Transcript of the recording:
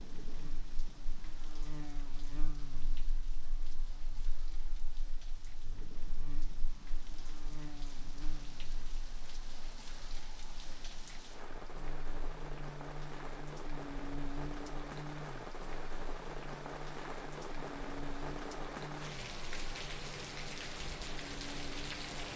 (no speech)